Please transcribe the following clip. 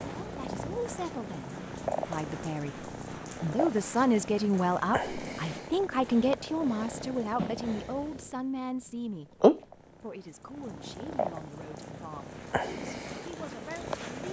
"Oh, that is all settled then," cried the Fairy. "And though the sun is getting well up, I think I can get to your master without letting the old Sun Man see me, for it is cool and shady along the road to the farm." He was a very